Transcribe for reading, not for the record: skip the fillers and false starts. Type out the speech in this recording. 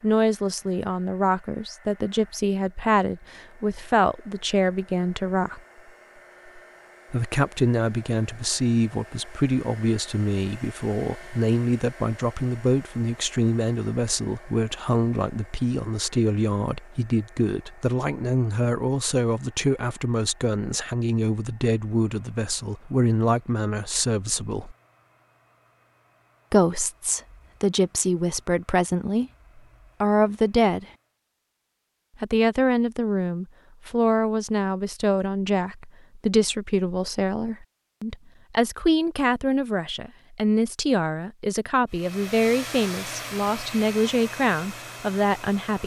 noiselessly on the rockers that the gypsy had padded with felt, the chair began to rock. The captain now began to perceive what was pretty obvious to me before, namely that by dropping the boat from the extreme end of the vessel, where it hung like the pea on the steel yard, he did good. The lightening her also of the 2 aftermost guns hanging over the dead wood of the vessel were in like manner serviceable. "Ghosts," the gypsy whispered presently, "are of the dead." At the other end of the room, Flora was now bestowed on Jack, the disreputable sailor. "As Queen Catherine of Russia, and this tiara is a copy of the very famous lost negligee crown of that unhappy